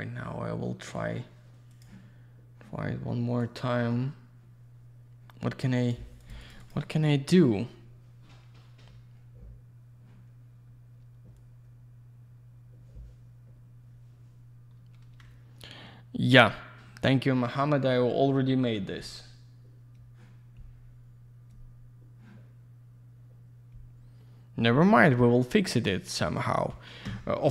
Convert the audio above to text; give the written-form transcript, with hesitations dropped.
Now I will try it one more time. What can I do? Yeah, thank you, Mohammed. I already made this. Never mind, we will fix it somehow.